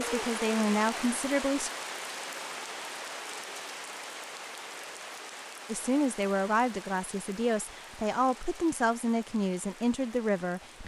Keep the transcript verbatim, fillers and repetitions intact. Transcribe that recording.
because they were now considerably As soon as they were arrived at Gracias a Dios, they all put themselves in their canoes and entered the river,